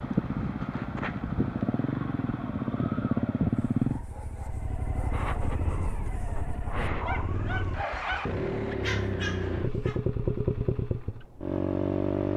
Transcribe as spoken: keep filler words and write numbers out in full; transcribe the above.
(no speech)